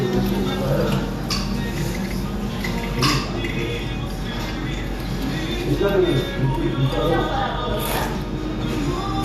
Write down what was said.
(no speech)